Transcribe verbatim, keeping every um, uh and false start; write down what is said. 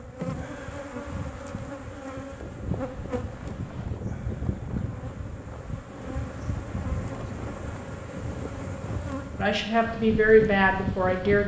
I should have to be very bad before I dare